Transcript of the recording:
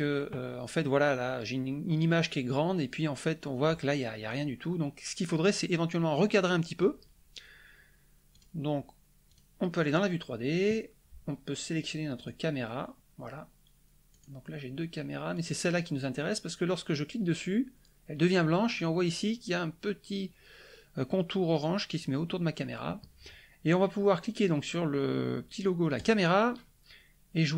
que en fait voilà, là j'ai une image qui est grande et puis en fait on voit que là il y a rien du tout. Donc ce qu'il faudrait, c'est éventuellement recadrer un petit peu. Donc on peut aller dans la vue 3D, on peut sélectionner notre caméra, voilà. Donc là j'ai 2 caméras, mais c'est celle-là qui nous intéresse parce que lorsque je clique dessus, elle devient blanche et on voit ici qu'il y a un petit contour orange qui se met autour de ma caméra. Et on va pouvoir cliquer donc sur le petit logo la caméra et jouer